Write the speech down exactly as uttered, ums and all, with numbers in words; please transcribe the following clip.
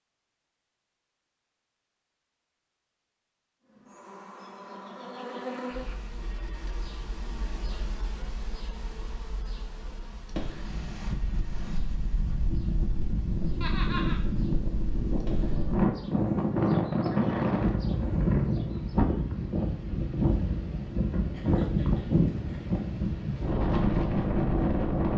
(no speech)